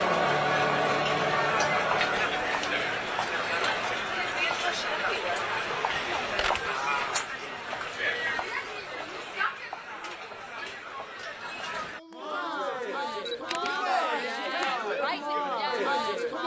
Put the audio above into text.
(no speech)